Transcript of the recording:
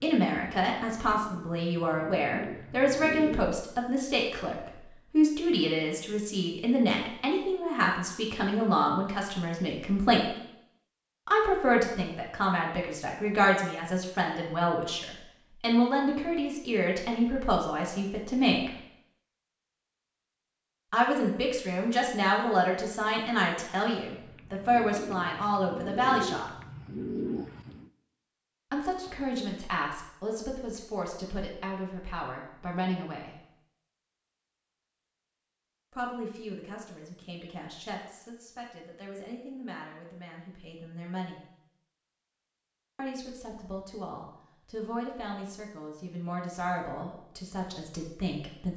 In America, as possibly you are aware, there is a regular post of the state clerk, whose duty it is to receive in the neck anything that happens to be coming along when customers make complaint. I prefer to think that Comrade Bickersdyke regards me as his friend and well-wisher, and will lend a courteous ear to any proposal I see fit to make. I was in Bick's room just now with a letter to sign, and I tell you, the fur was flying all over the bally shop. On such encouragement to ask, Elizabeth was forced to put it out of her power by running away. Probably few of the customers who came to cash checks suspected that there was anything the matter with the man who paid them their money. Parties were acceptable to all. To avoid a family circle is even more desirable to such as did think that